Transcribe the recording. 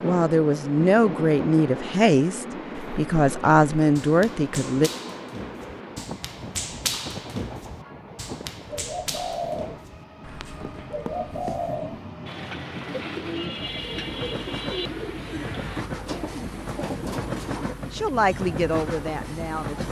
While there was no great need of haste, because Ozma and Dorothy could live. She'll likely get over that now that